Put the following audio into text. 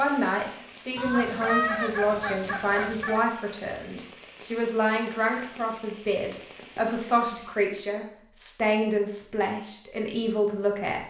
One night, Stephen went home to his lodging to find his wife returned. She was lying drunk across his bed, a besotted creature, stained and splashed and evil to look at.